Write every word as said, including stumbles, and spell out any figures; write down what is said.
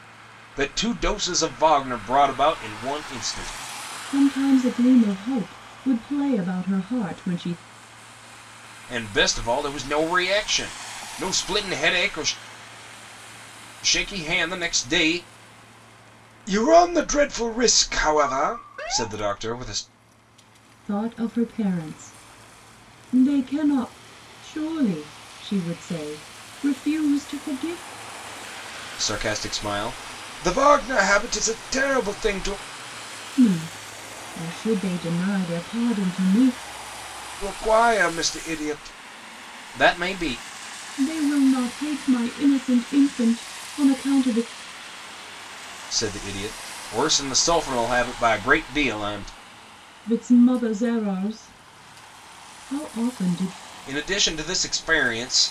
that two doses of Wagner brought about in one instant. Sometimes a gleam of hope would play about her heart when she... And best of all, there was no reaction. No splitting headache or sh shaky hand the next day. "You run the dreadful risk, however," said the doctor with a... Thought of her parents. "They cannot, surely," she would say, "refuse to forgive." Sarcastic smile. "The Wagner habit is a terrible thing to... Me. Or should they deny their pardon to me? Require, Mister Idiot." "That may be." "They will not hate my innocent infant on account of it," said the idiot. "Worse than the sulfonal habit by a great deal, I'm... its mother's errors." How often did... In addition to this experience,